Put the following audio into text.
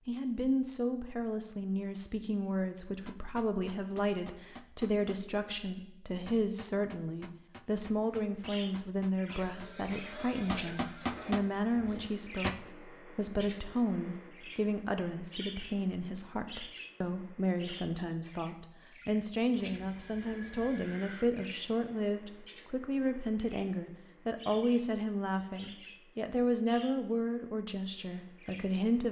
He had been so perilously near speaking words which would probably have lighted, to their destruction, to his certainly, the smouldering flames within their breasts, that it frightened him, and the manner in which he spoke was but a tone giving utterance to the pain in his heart. So Mary sometimes thought, and strangely enough sometimes told him in a fit of short-lived, quickly repented anger that always set him laughing, yet there was never a word or gesture that could hint of